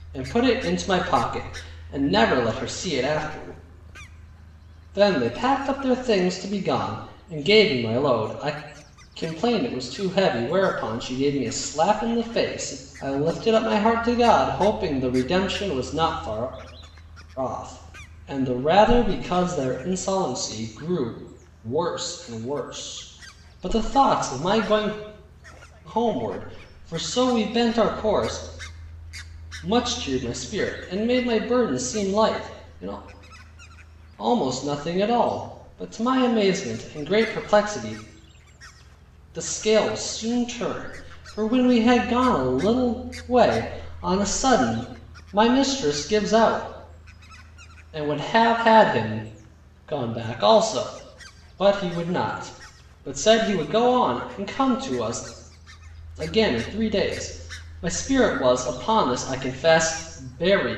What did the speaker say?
and put it into my pocket, and never let her see it afterward. Then they packed up their things to be gone, and gave me my load. I complained it was too heavy, whereupon she gave me a slap in the face. I lifted up my heart to God, hoping the redemption was not far off, and the rather because their insolency grew worse and worse. But the thoughts of my going homeward, for so we bent our course, much cheered my spirit, and made my burden seem light, almost nothing at all. But to my amazement and great perplexity, the scale was soon turned, for when we had gone a little way, on a sudden my mistress gives out, and would have had him gone back also, but he would not, but said he would go on and come to us again in 3 days. My spirit was, upon this, I confess, very